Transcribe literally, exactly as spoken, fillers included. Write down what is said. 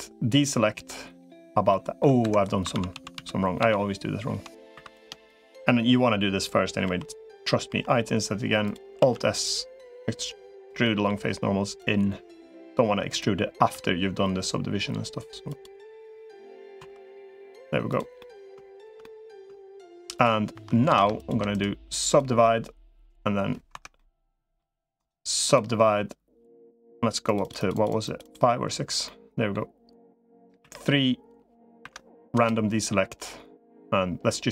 select, deselect about that. Oh, I've done some, some wrong. I always do this wrong. And you want to do this first anyway. Trust me. I instead again, Alt S, extrude long face normals in. Don't want to extrude it after you've done the subdivision and stuff. So there we go. And now I'm going to do subdivide and then subdivide. Let's go up to, what was it? Five or six. There we go. Three, random deselect. And let's just